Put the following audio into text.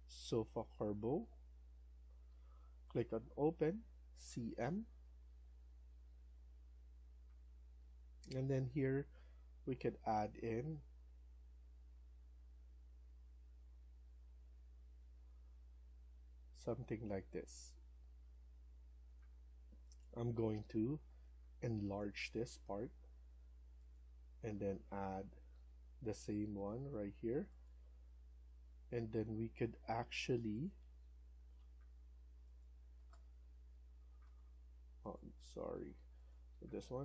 Sofa Carbo. Click on Open, CM. And then here we could add in something like this. I'm going to enlarge this part and then add the same one right here, and then we could actually this one